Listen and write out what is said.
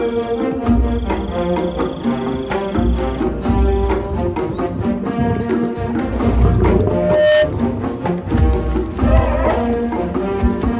(no speech)